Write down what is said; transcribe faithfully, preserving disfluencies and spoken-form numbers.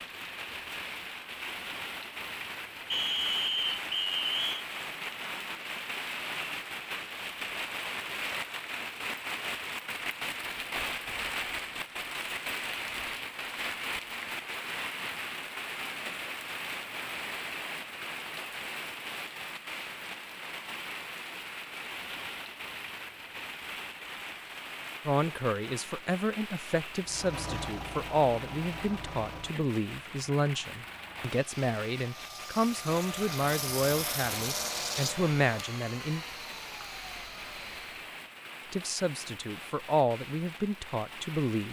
Prawn curry is forever an effective substitute for all that we have been taught to believe is luncheon. He gets married and comes home to admire the Royal Academy and to imagine that an effective substitute for all that we have been taught to believe